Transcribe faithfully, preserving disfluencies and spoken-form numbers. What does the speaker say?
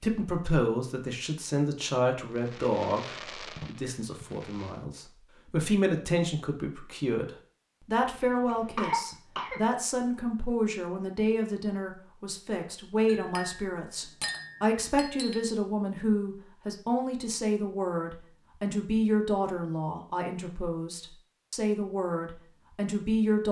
Pippin proposed that they should send the child to Red Dog, a distance of forty miles, where female attention could be procured. That farewell kiss, that sudden composure when the day of the dinner was fixed, weighed on my spirits. I expect you to visit a woman who has only to say the word, and to be your daughter-in-law, I interposed. Say the word, and to be your daughter